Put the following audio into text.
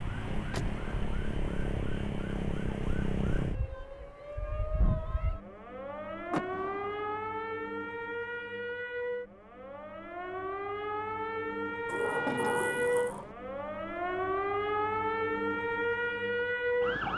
(no speech)